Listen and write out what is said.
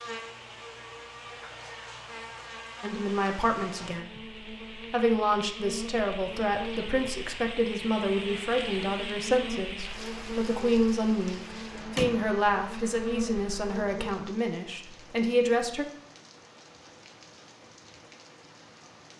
in my apartments again. Having launched this terrible threat, the prince expected his mother would be frightened out of her senses, but the queen was unmoved. Seeing her laugh, his uneasiness on her account diminished, and he addressed her